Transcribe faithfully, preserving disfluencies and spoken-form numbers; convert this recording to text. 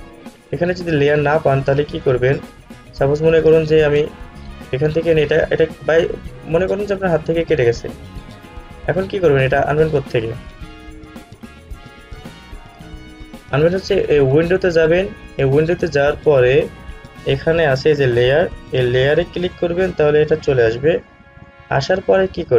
এখানে যদি লেয়ার না পান তাহলে কি করবেন, সাপোজ মনে করুন যে আমি এখান থেকে এটা এটা বাই মনে করুন যে আপনার হাত থেকে কেটে গেছে, এখন কি করবেন, এটা আনবেন কোত্থেকে, আনবেন হচ্ছে এই উইন্ডোতে যাবেন। এই উইন্ডোতে যাওয়ার পরে এখানে আছে যে লেয়ার, এই লেয়ারে ক্লিক করবেন, তাহলে এটা চলে আসবে। আসার পরে কি করবেন,